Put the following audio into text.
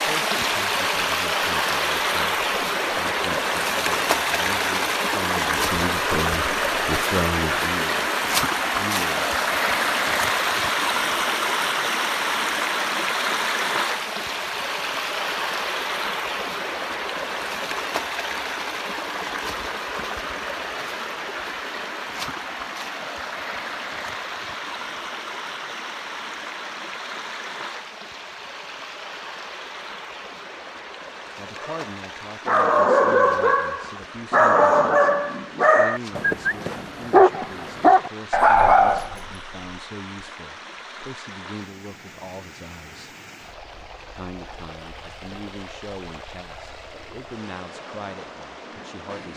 The cardinal talked about the a few sentences explaining that this was an English priest whose forced guidance had been found so useful. First he began to look with all his eyes. Time to time, as the moving show went past, open mouths cried at her, but she hardly